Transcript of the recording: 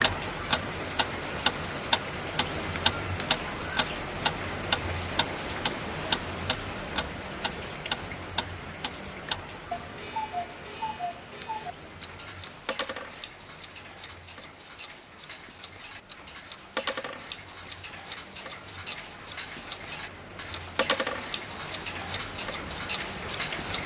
(no speech)